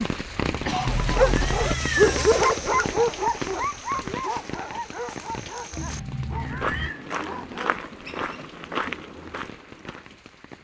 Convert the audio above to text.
(no speech)